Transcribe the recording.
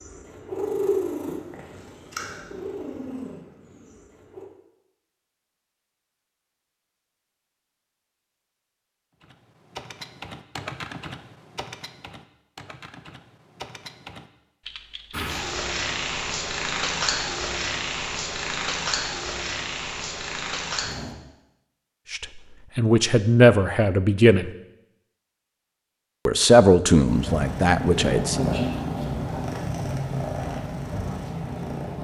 And which had never had a beginning. There were several tombs like that which I had seen.